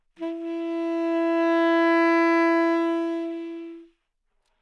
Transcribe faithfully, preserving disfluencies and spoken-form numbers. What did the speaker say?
(no speech)